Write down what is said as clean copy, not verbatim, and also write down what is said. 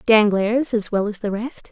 danglers as well as the rest.